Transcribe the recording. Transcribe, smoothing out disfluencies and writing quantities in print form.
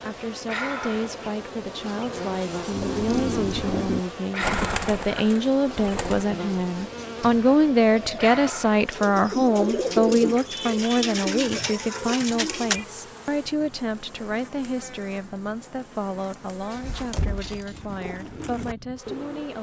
After several days' fight for the child's life came the realization one evening that the Angel of Death was at hand. On going there to get a site for our home, though we looked for more than a week, we could find no place. Were I to attempt to write the history of the months that followed, a long chapter would be required, but my testimony